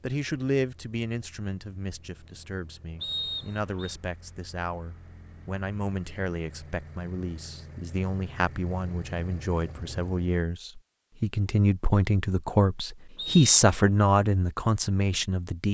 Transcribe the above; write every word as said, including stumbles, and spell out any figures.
That he should live to be an instrument of mischief disturbs me. In other respects, this hour, when I momentarily expect my release, is the only happy one which I have enjoyed for several years," he continued, pointing to the corpse. "He suffered not in the consummation of the deed.